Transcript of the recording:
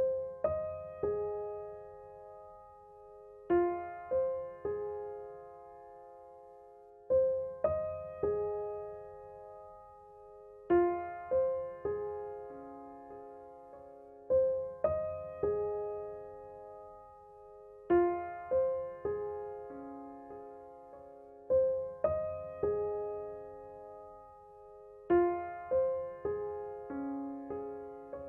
(no speech)